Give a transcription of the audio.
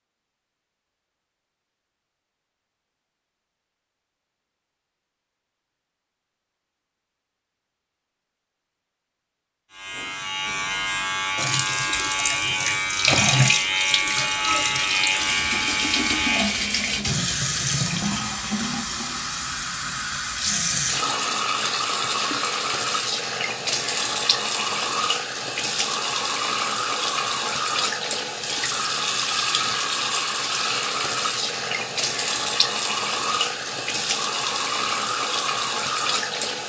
(no speech)